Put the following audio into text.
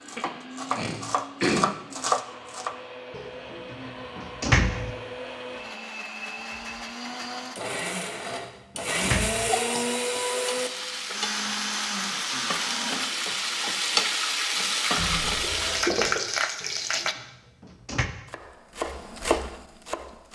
(no speech)